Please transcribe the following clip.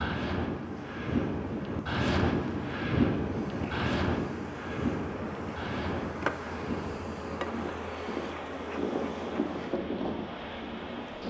(no speech)